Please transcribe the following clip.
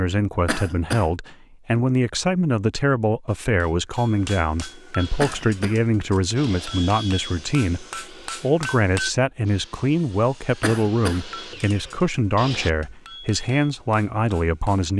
inquest had been held, and when the excitement of the terrible affair was calming down and Polk Street beginning to resume its monotonous routine, old Grannis sat in his clean, well-kept little room in his cushioned armchair, his hands lying idly upon his knees.